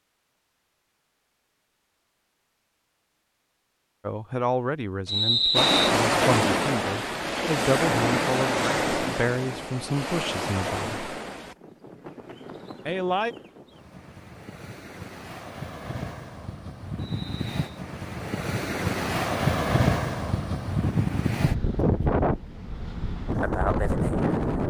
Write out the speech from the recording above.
Had already risen and plucked from his clumsy finger a double handful of berries from some bushes nearby. Hey, Eli! About everything.